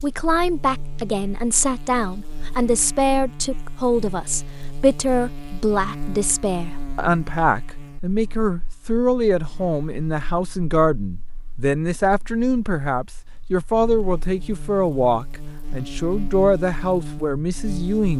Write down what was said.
We climbed back again and sat down, and despair took hold of us, bitter, black despair. Unpack and make her thoroughly at home in the house and garden. Then this afternoon, perhaps, your father will take you for a walk and show Dora the house where Mrs. Ewing